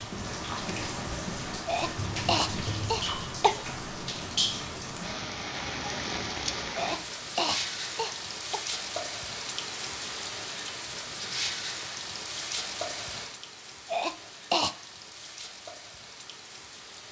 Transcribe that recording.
(no speech)